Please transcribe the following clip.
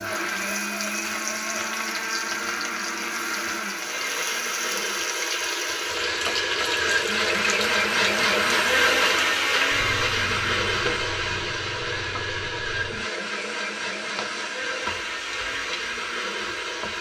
(no speech)